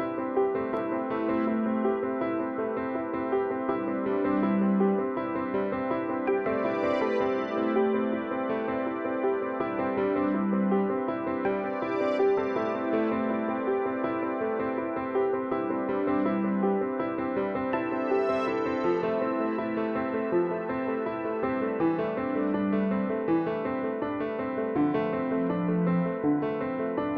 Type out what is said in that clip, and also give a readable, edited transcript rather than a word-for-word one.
(no speech)